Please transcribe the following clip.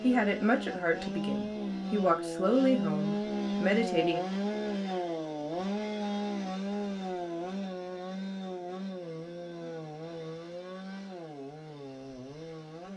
He had it much at heart to begin. He walked slowly home, meditating